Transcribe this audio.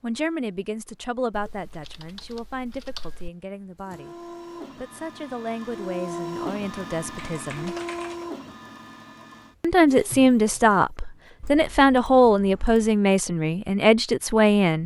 When Germany begins to trouble about that Dutchman, she will find difficulty in getting the body. But such are the languid ways in Oriental despotism. Sometimes it seemed to stop. Then it found a hole in the opposing masonry and edged its way in.